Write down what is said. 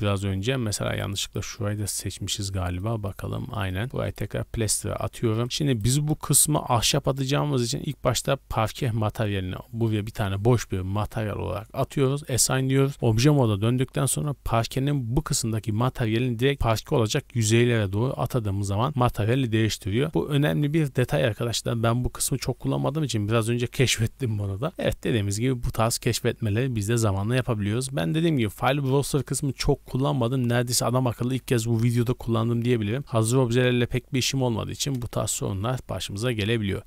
biraz önce. Mesela yanlışlıkla şurayı da seçmişiz galiba. Bakalım, aynen. Burayı tekrar plaster'a atıyorum. Şimdi biz bu kısmı ahşap atacağımız için ilk başta parke materyalini buraya bir tane boş bir materyal olarak atıyoruz. Assign diyoruz. Obje moda döndükten sonra parkenin bu kısımdaki materyalini direkt parke olacak yüzeylere doğru atadığımız zaman materyali değiştiriyor. Bu önemli bir detay arkadaşlar. Ben bu kısmı çok kullanmadığım için biraz önce keşfettim bunu da. Evet, dediğimiz gibi bu tarz keşfetmeleri biz de zamanla yapabiliyoruz. Ben dediğim gibi file browser kısmı çok kullanmadım. Neredeyse adam akıllı ilk kez bu videoda kullandım diyebilirim. Hazır objelerle pek bir işim olmadığı için bu tarz sorunlar başımıza gelebiliyor.